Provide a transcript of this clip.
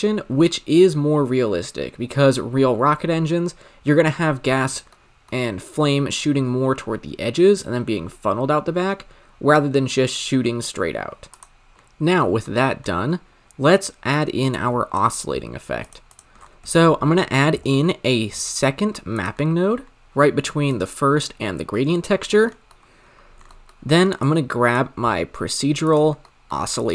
which is more realistic, because real rocket engines, you're going to have gas and flame shooting more toward the edges and then being funneled out the back, rather than just shooting straight out. Now, with that done, let's add in our oscillating effect. So I'm going to add in a second mapping node right between the first and the gradient texture. Then I'm going to grab my procedural oscillator